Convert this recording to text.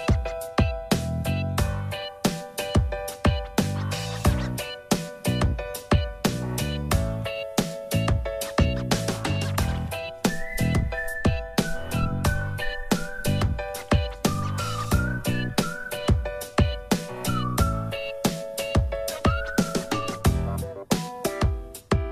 (no speech)